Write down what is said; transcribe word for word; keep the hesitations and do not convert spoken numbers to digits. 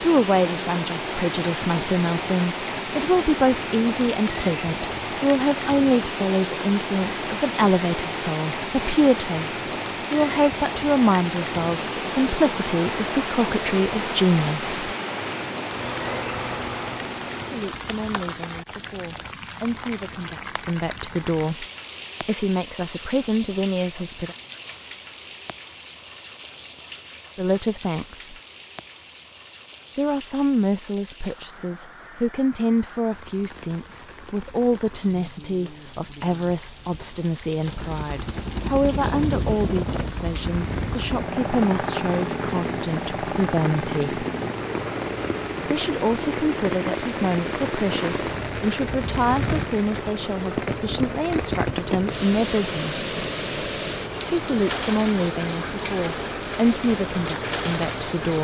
Do away this unjust prejudice, my female friends. It will be both easy and pleasant. You will have only to follow the influence of an elevated soul, a pure taste. You will have but to remind yourselves that simplicity is the coquetry of genius. He lets the man leaving as before, and never conducts them back to the door. If he makes us a present of any of his productions, billet of thanks. There are some merciless purchasers who contend for a few cents with all the tenacity of avarice, obstinacy and pride. However, under all these vexations, the shopkeeper must show constant urbanity. We should also consider that his moments are precious, and should retire so soon as they shall have sufficiently instructed him in their business. He salutes them on leaving as before, and never conducts them back to the door.